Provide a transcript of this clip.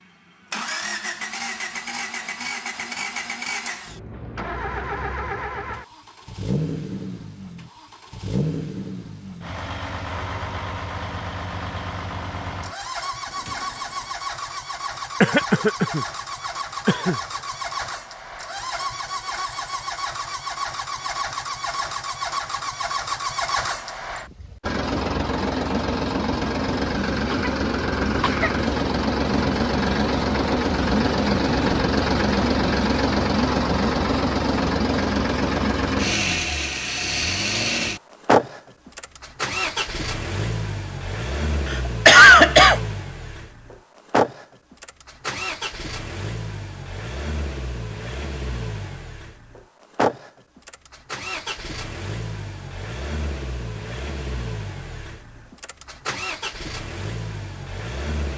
(no speech)